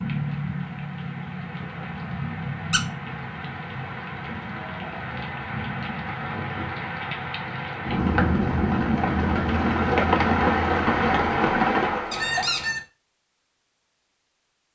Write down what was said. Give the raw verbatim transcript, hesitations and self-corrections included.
(no speech)